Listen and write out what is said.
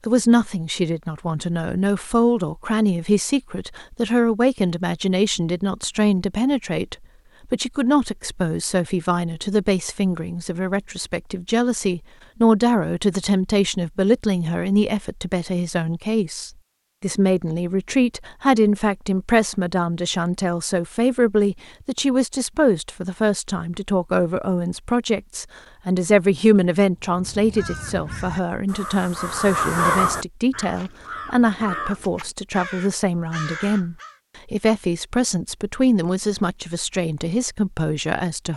There was nothing she did not want to know, no fold or cranny of his secret that her awakened imagination did not strain to penetrate. But she could not expose Sophie Viner to the base fingerings of a retrospective jealousy, nor Darrow to the temptation of belittling her in the effort to better his own case. This maidenly retreat had in fact impressed Madame de Chantelle so favourably that she was disposed for the first time to talk over Owen's projects, and as every human event translated itself for her into terms of social and domestic detail, Anna had perforce to travel the same round again. If Effie's presence between them was as much of a strain to his composure as to